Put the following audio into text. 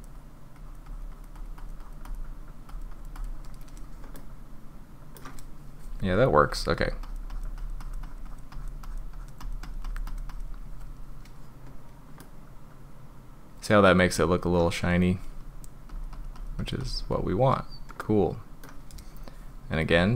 Yeah, that works. Okay. See how that makes it look a little shiny, which is what we want. Cool. And again,